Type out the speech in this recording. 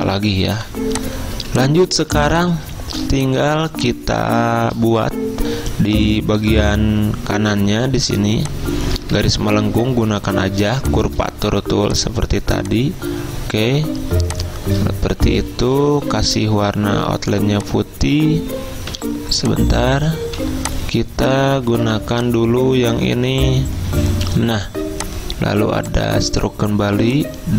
lagi ya. Lanjut, sekarang tinggal kita buat di bagian kanannya di sini garis melengkung, gunakan aja kurvatur tool seperti tadi. Oke, seperti itu. Kasih warna outline-nya putih. Sebentar, kita gunakan dulu yang ini. Nah, lalu ada stroke kembali